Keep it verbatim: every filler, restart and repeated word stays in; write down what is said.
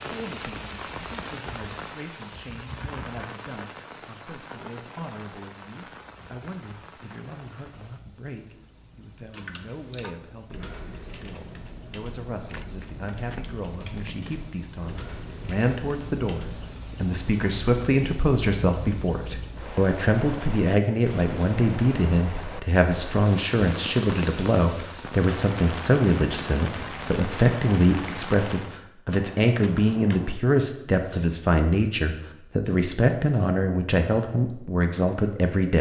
All the things because of my disgrace and shame, more than I have done, are folks that were as honorable as you. I wondered if your loving heart will not break, you have found no way of helping it to be still. There was a rustle as if the unhappy girl on whom she heaped these taunts ran towards the door, and the speaker swiftly interposed herself before it. Though I trembled for the agony it might one day be to him to have his strong assurance shivered at a blow, there was something so religious in it, so affectingly expressive of its anchor being in the purest depths of his fine nature, that the respect and honor in which I held him were exalted every day.